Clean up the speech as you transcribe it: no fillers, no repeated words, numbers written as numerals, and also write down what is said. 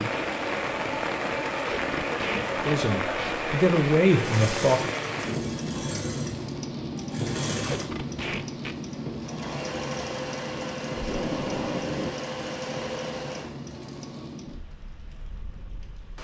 Listen, get away from the fuck.